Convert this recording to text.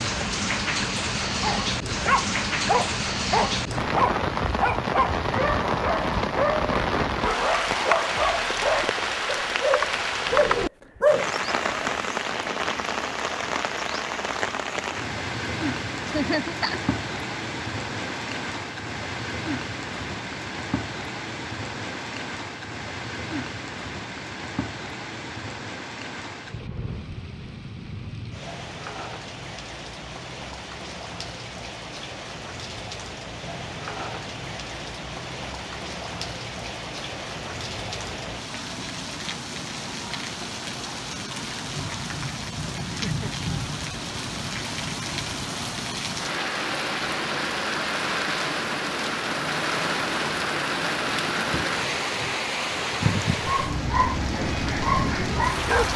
(no speech)